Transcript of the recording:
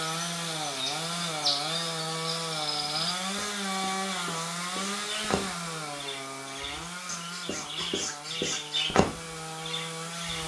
(no speech)